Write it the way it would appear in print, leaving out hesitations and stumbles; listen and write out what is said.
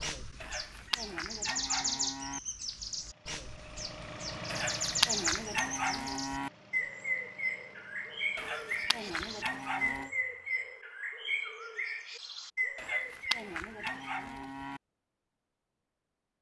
(no speech)